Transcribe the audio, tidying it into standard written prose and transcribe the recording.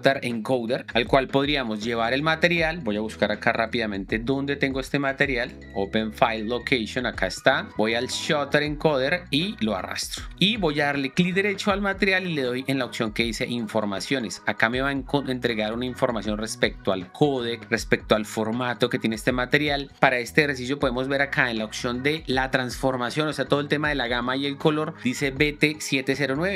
encoder al cual podríamos llevar el material. Voy a buscar acá rápidamente dónde tengo este material. Open File Location, acá está. Voy al Shutter Encoder y lo arrastro. Y voy a darle clic derecho al material y le doy en la opción que dice informaciones. Acá me va a entregar una información respecto al codec, respecto al formato que tiene este material. Para este ejercicio podemos ver acá en la opción de la transformación, o sea, todo el tema de la gama y el color, dice BT709.